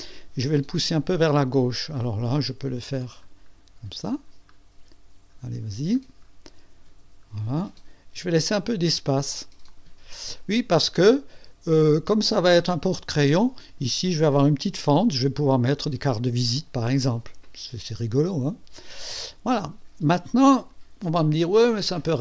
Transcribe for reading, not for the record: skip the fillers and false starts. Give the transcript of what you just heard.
Je vais le pousser un peu vers la gauche. Alors là, je peux le faire comme ça. Allez, vas-y. Voilà. Je vais laisser un peu d'espace. Oui, parce que comme ça va être un porte-crayon, ici je vais avoir une petite fente, je vais pouvoir mettre des cartes de visite par exemple. C'est rigolo, hein? Voilà. Maintenant, on va me dire, ouais, mais c'est un peu